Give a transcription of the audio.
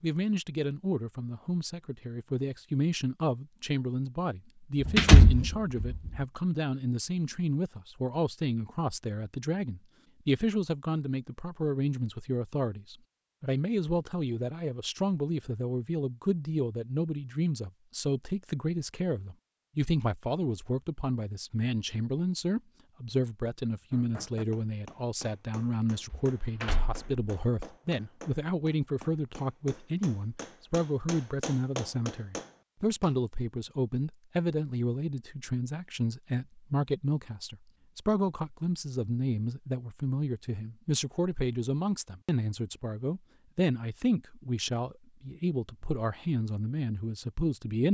We have managed to get an order from the Home Secretary for the exhumation of Chamberlain's body. The officials in charge of it have come down in the same train with us. We're all staying across there at the Dragon. The officials have gone to make the proper arrangements with your authorities. But I may as well tell you that I have a strong belief that they'll reveal a good deal that nobody dreams of, so take the greatest care of them." "You think my father was worked upon by this man Chamberlain, sir?" observed Breton a few minutes later when they had all sat down round Mr. Quarterpage's hospitable hearth. Then, without waiting for further talk with anyone, Spargo hurried Breton out of the cemetery. The first bundle of papers opened evidently related to transactions at Market Milcaster. Spargo caught glimpses of names that were familiar to him. "Mr. Quarterpage is amongst them," answered Spargo. "Then I think we shall be able to put our hands on the man who is supposed to be in